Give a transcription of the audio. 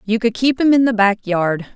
You could keep him in the backyard.